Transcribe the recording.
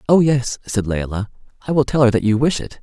"Oh yes," said Layla. "I will tell her that you wish it."